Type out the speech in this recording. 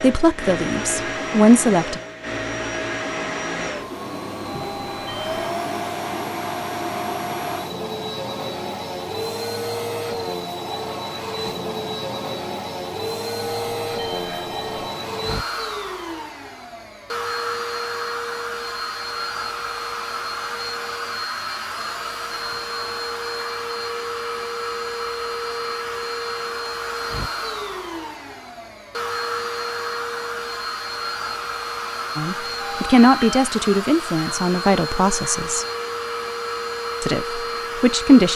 They pluck the leaves when selected. It cannot be destitute of influence on the vital processes. Which condition